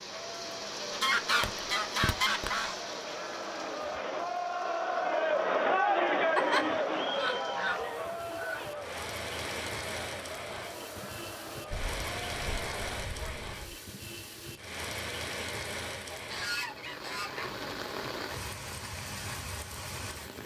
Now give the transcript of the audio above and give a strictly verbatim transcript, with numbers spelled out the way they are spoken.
(no speech)